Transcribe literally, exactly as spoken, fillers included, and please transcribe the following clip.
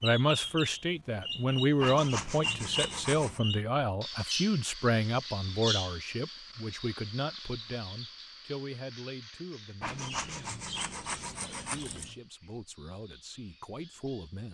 But I must first state that, when we were on the point to set sail from the isle, a feud sprang up on board our ship, which we could not put down till we had laid two of the men in chains. Two of the ship's boats were out at sea, quite full of men.